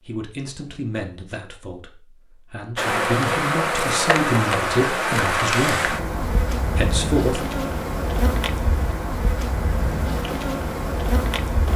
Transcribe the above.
he would instantly mend that fault, and she had given him not to be so delighted about his wife. Henceforth,